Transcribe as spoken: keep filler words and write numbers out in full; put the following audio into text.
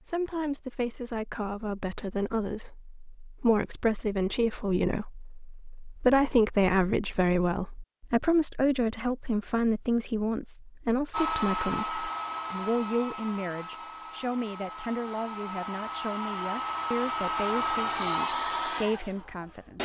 Sometimes the faces I carve are better than others. More expressive and cheerful, you know. But I think they average very well. I promised Ojo to help him find the things he wants, and I'll stick to my promise. And will you, in marriage, show me that tender love you have not shown me yet? Here's what Dave his knees gave him confidence.